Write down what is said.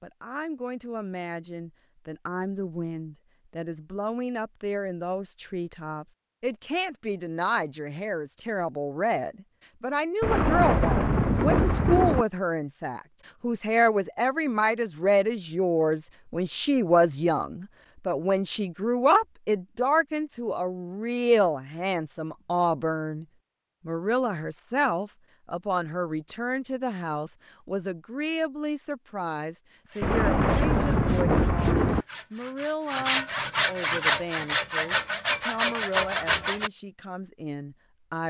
but I'm going to imagine that I'm the wind that is blowing up there in those treetops. It can't be denied your hair is terrible red, but I knew a girl once, went to school with her in fact, whose hair was every mite as red as yours when she was young. But when she grew up, it darkened to a real handsome auburn. Marilla herself, upon her return to the house, was agreeably surprised to hear a plaintive voice calling, "Marilla," over the banisters. "Tell Marilla as soon as she comes in